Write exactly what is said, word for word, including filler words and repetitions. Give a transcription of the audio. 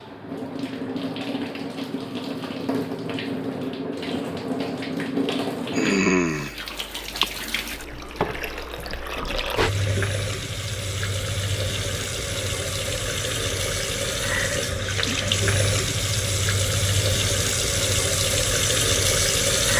(no speech)